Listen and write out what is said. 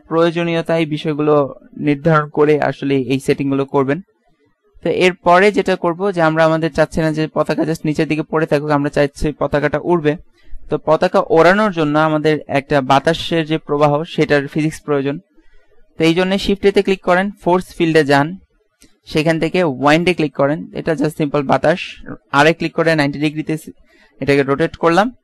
প্রয়োজনীয়তা এই বিষয়গুলো নির্ধারণ করে আসলে এই সেটিংগুলো করবেন। তো এরপরে যেটা করব যে আমরা আমাদের চাচ্ছি না যে পতাকা জাস্ট নিচের দিকে পড়ে থাকুক, আমরা চাইছি পতাকাটা উড়বে। তো পতাকা ওড়ানোর জন্য আমাদের একটা বাতাসের যে প্রবাহ সেটার ফিজিক্স প্রয়োজন। তো এই জন্য শিফটেতে ক্লিক করেন, ফোর্স ফিল্ডে যান, সেখান থেকে ওয়াইন্ডে ক্লিক করেন, এটা জাস্ট সিম্পল বাতাস। আরে ক্লিক করে 90 ডিগ্রিতে এটাকে রোটেট করলাম।